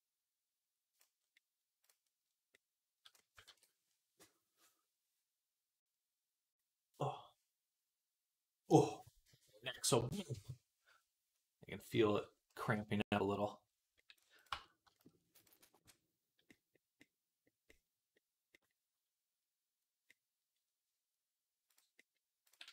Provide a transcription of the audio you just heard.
Oh, neck so I can feel it cramping up a little.